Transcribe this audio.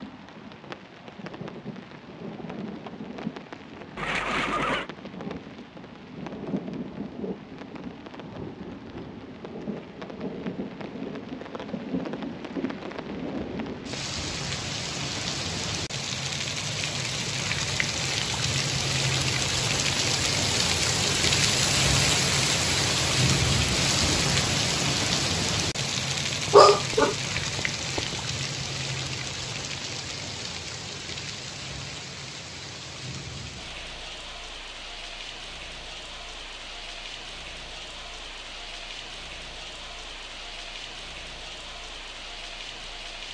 (no speech)